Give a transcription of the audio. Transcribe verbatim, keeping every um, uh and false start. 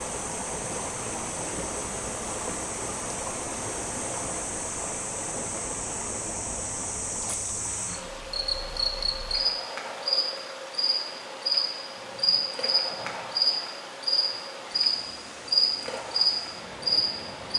(no speech)